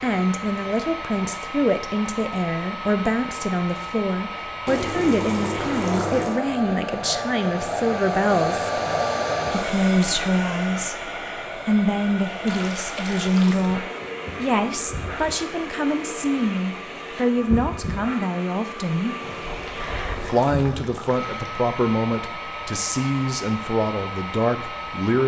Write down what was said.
and when the little prince threw it into the air, or bounced it on the floor, or turned it in his hands, it rang like a chime of silver bells. He closed her eyes and then the hideous vision brought. "Yes, but you can come and see me, though you've not come very often." Flying to the front at the proper moment to seize and throttle the dark, lyric